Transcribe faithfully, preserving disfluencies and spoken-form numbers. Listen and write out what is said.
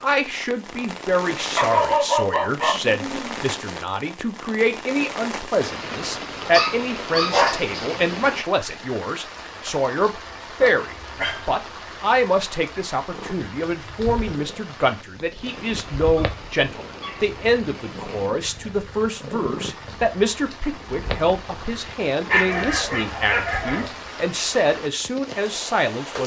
I should be very sorry, Sawyer, said Mister Noddy, to create any unpleasantness at any friend's table, and much less at yours, Sawyer, very. But I must take this opportunity of informing Mister Gunter that he is no gentleman. The end of the chorus to the first verse, that Mister Pickwick held up his hand in a listening attitude and said as soon as silence was